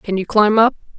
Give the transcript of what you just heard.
Can you climb up?